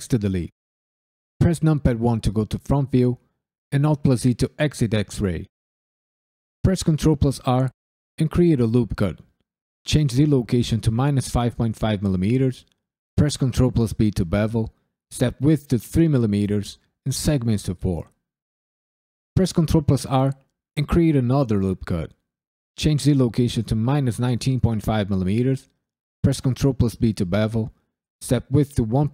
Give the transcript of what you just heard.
to delete. Press numpad 1 to go to front view and Alt+Z to exit X-ray. Press Ctrl+R and create a loop cut. Change the location to -5.5 mm. Press Ctrl+B to bevel, set width to 3 mm and segments to 4. Press Ctrl+R and create another loop cut. Change the location to -19.5 mm. Press Ctrl+B to bevel, set width to 1.